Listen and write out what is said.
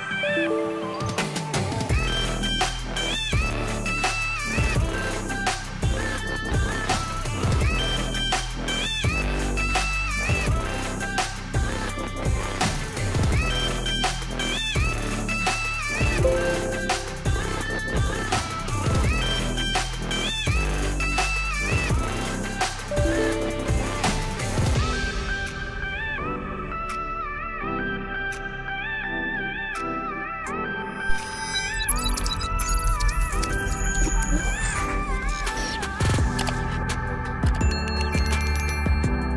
(no speech)